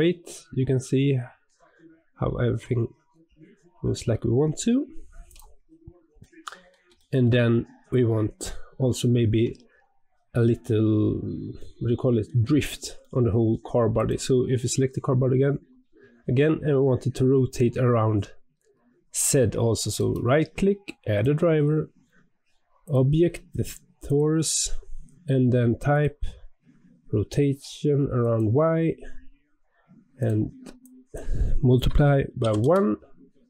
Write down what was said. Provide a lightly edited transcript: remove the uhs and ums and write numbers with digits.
Great, you can see how everything moves like we want to. And then we want also maybe a little, what do you call it, drift on the whole car body. So if we select the car body again, and we want it to rotate around Z also. So right click, add a driver, object, the torus, and then type rotation around Y and multiply by 1,